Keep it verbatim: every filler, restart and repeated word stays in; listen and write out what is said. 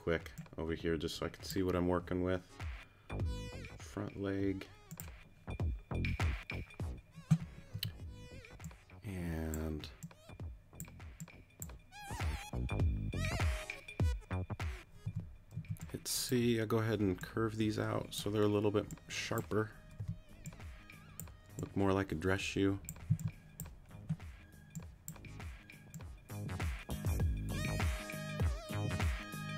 quick over here just so I can see what I'm working with. Front leg. And hit C. I'll go ahead and curve these out so they're a little bit sharper. Look more like a dress shoe.